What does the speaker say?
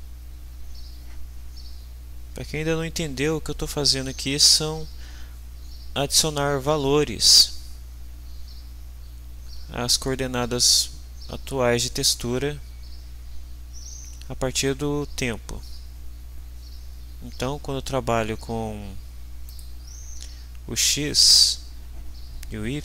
Para quem ainda não entendeu, o que eu estou fazendo aqui são adicionar valores às coordenadas atuais de textura a partir do tempo. Então, quando eu trabalho com o X e o Y,